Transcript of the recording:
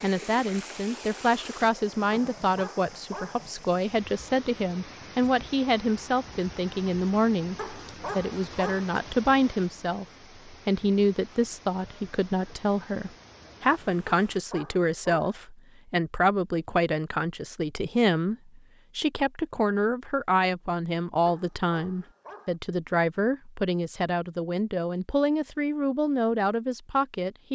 and at that instant there flashed across his mind the thought of what Serpuhovskoy had just said to him, and what he had himself been thinking in the morning, that it was better not to bind himself, and he knew that this thought he could not tell her. Half unconsciously to herself, and probably quite unconsciously to him, she kept a corner of her eye upon him all the time. Said to the driver, putting his head out of the window and pulling a 3-rouble note out of his pocket, he